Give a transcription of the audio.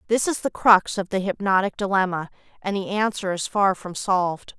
This is the crux of the hypnotic dilemma, and the answer is far from solved.